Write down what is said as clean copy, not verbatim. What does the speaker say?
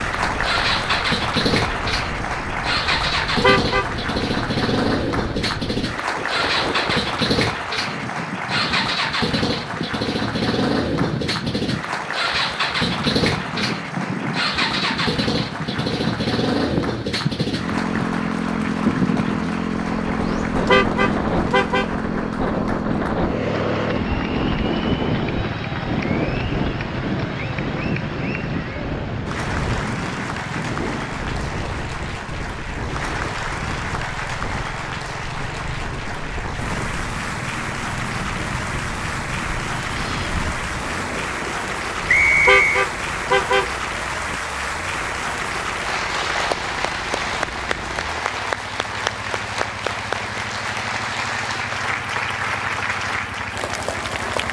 (no speech)